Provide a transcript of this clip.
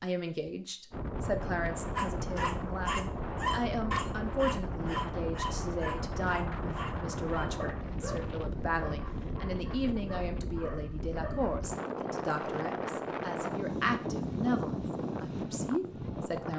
I am engaged," said Clarence, hesitating and laughing. "I am unfortunately engaged today to dine with Mr. Rochfort and Sir Philip Baddely, and in the evening I am to be at Lady Delacour's, and Dr. X, as your active benevolence, I perceive," said Clarence.